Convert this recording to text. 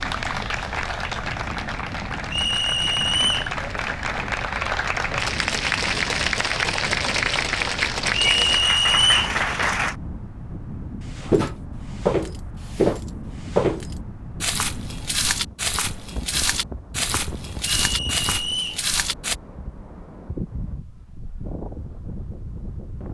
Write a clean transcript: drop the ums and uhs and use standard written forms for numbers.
(no speech)